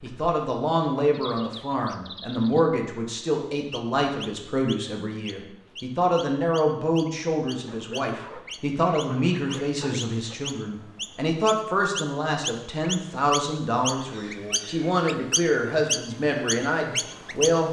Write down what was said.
He thought of the long labor on the farm and the mortgage which still ate the life of his produce every year. He thought of the narrow bowed shoulders of his wife. He thought of the meager faces of his children. And he thought first and last of $10,000 reward. She wanted to clear her husband's memory, and well,